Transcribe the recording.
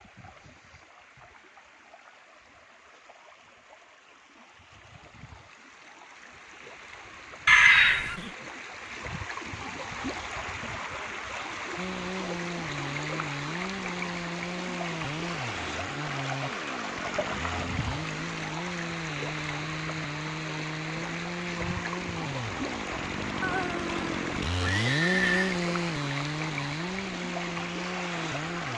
(no speech)